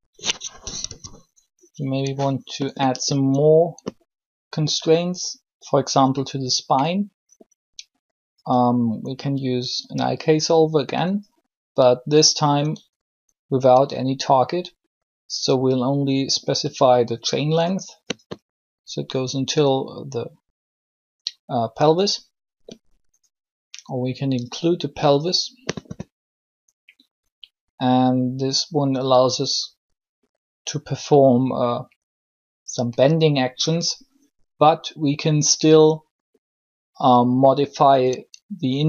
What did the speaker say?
You maybe want to add some more constraints, for example to the spine. We can use an IK solver again, but this time without any target. So we'll only specify the chain length, so it goes until the pelvis, or we can include the pelvis, and this one allows us to perform some bending actions, but we can still modify the